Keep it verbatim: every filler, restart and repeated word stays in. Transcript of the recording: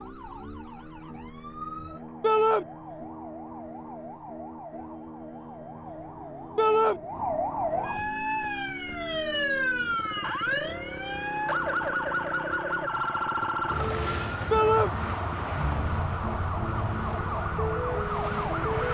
Philip! Philip! Philip!